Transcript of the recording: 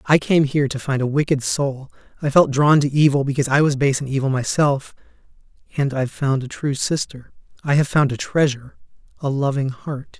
I came here to find a wicked soul. I felt drawn to evil because I was base and evil myself, and I've found a true sister. I have found a treasure, a loving heart.